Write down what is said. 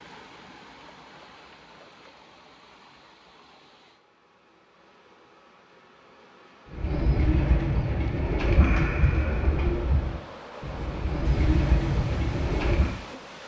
(no speech)